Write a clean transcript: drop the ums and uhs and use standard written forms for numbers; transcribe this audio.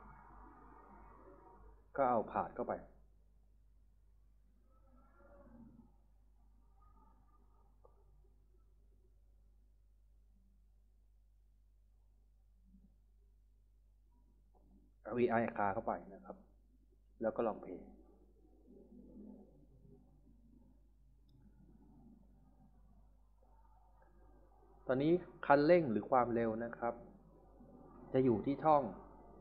ก็เอาผาดเข้าไปเอา VI คาเข้าไปนะครับแล้วก็ลองเพลย์ตอนนี้คันเร่งหรือความเร็วนะครับจะอยู่ที่ช่อง